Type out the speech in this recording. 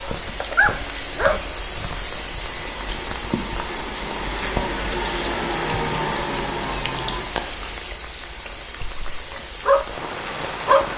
(no speech)